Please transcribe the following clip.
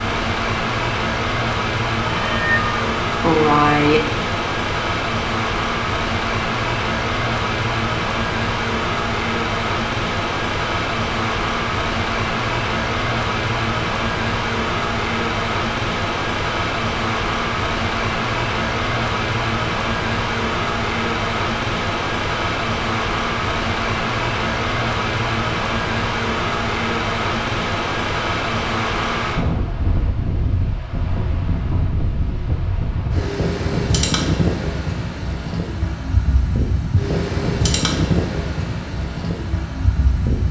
Right.